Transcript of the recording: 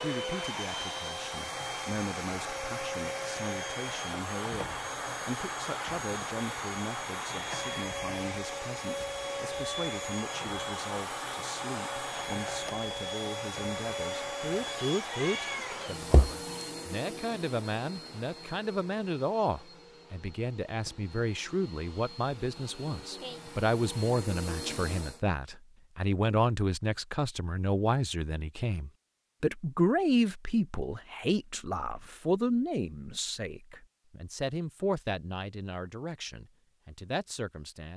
He repeated the application, murmured a most passionate salutation in her ear, and took such other gentle methods of signifying his presence as persuaded him that she was resolved to sleep in spite of all his endeavours. Hoot, said the barber. Not kind of a man, not kind of a man at all, and began to ask me very shrewdly what my business was. But I was more than a match for him at that, and he went on to his next customer no wiser than he came. But grave people hate love for the name's sake, and set him forth that night in our direction, and to that circumstance